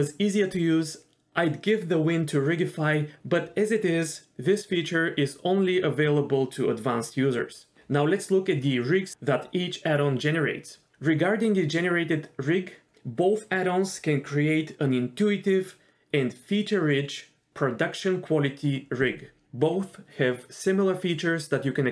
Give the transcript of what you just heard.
It's easier to use. I'd give the win to Rigify, but as it is, this feature is only available to advanced users. Now let's look at the rigs that each add-on generates. Regarding the generated rig, both add-ons can create an intuitive and feature-rich production quality rig. Both have similar features that you can